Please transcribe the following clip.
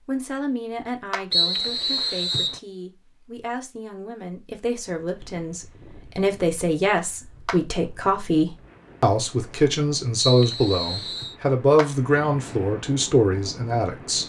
When Salamina and I go into a cafe for tea, we ask the young women if they serve Liptons, and if they say yes, we take coffee. The house, with kitchens and cellars below, had above the ground floor 2 stories and attics.